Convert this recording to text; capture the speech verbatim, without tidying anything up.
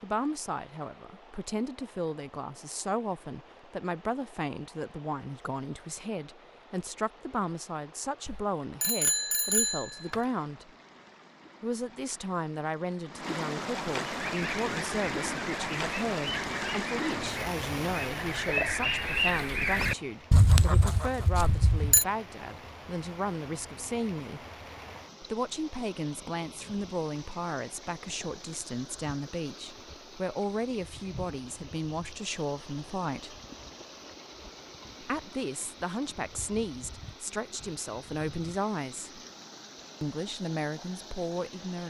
The Barmecide, however, pretended to fill their glasses so often that my brother feigned that the wine had gone into his head, and struck the Barmecide such a blow on the head that he fell to the ground. It was at this time that I rendered to the young cripple the important service of which he had heard, and for which, as you know, he showed such profound ingratitude that he preferred rather to leave Baghdad than to run the risk of seeing me. The watching pagans glanced from the brawling pirates back a short distance down the beach, where already a few bodies had been washed ashore from the fight. At this, the hunchback sneezed, stretched himself and opened his eyes. English and Americans, poor ignorant